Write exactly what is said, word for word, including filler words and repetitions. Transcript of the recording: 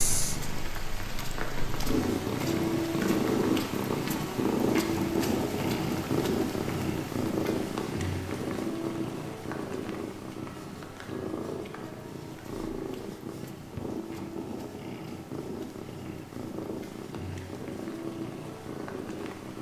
(no speech)